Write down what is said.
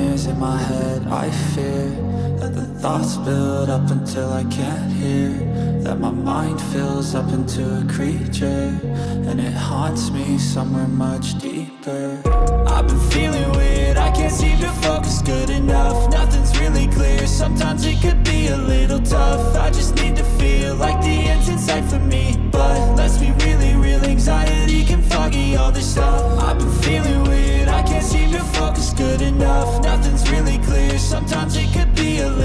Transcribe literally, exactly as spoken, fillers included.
In my head I fear that the thoughts build up until I can't hear, that my mind fills up into a creature, and it haunts me somewhere much deeper. I've been feeling weird, I can't seem to focus good enough. Nothing's really clear, sometimes it could be a little tough. I just need to feel like the end's in sight for me, but let's be really real, anxiety can foggy all this stuff. I've been feeling weird, I can't seem to focus good enough. Nothing's really clear, sometimes it could be a little